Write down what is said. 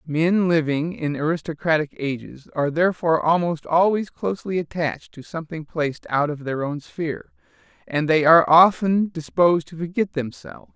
Men living in aristocratic ages are therefore almost always closely attached to something placed out of their own sphere, and they are often disposed to forget themselves.